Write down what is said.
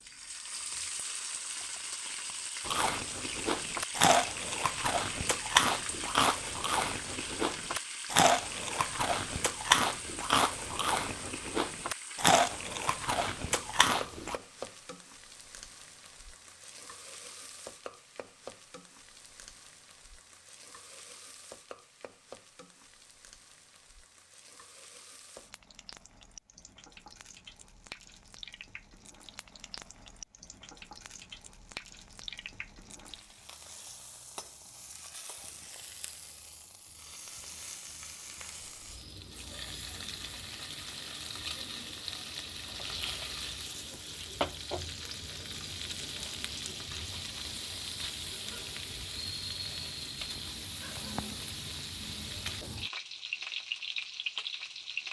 (no speech)